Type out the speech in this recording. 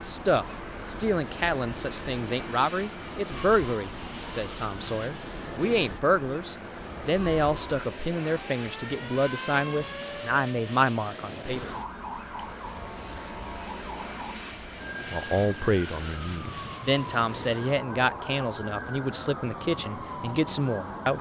"Stuff! Stealing cattle and such things ain't robbery. It's burglary," says Tom Sawyer. "We ain't burglars." Then they all stuck a pin in their fingers to get blood to sign with, and I made my mark on the paper. While all prayed on their knees. Then Tom said he hadn't got candles enough and he would slip in the kitchen and get some more.